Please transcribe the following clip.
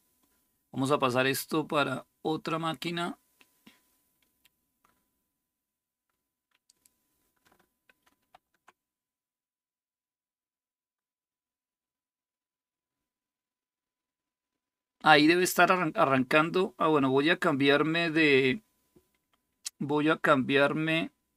Vamos a pasar esto para otra máquina. Ahí debe estar arrancando. Bueno, voy a cambiarme